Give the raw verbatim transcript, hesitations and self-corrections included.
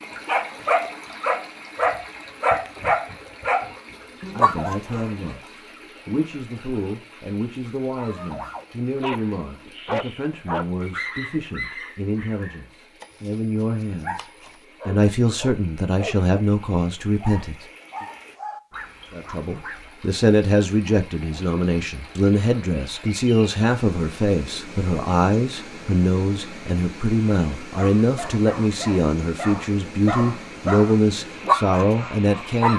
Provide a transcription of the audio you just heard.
At that time, which is the fool and which is the wise man? He merely remarked that the Frenchman was deficient in intelligence. I am in your hands, and I feel certain that I shall have no cause to repent it. That trouble? The Senate has rejected his nomination. The headdress conceals half of her face, but her eyes, her nose, and her pretty mouth are enough to let me see on her features beauty, nobleness, sorrow, and that candor